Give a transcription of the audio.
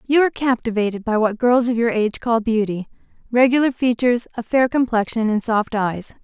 You are captivated by what girls of your age call beauty: regular features, a fair complexion, and soft eyes.